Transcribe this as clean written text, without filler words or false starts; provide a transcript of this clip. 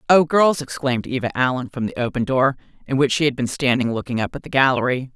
"Oh, girls," exclaimed Eva Allen from the open door, in which she had been standing looking up at the gallery.